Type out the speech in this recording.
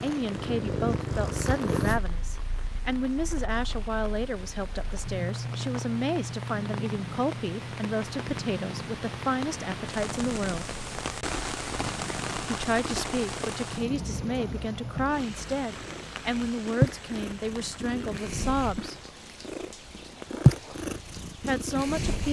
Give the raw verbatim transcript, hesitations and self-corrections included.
Amy and Katie both felt suddenly ravenous, and when Missus Ashe a while later was helped up the stairs, she was amazed to find them eating cold beef and roasted potatoes with the finest appetites in the world. He tried to speak, but to Katie's dismay began to cry instead, and when the words came, they were strangled with sobs. Had so much appeal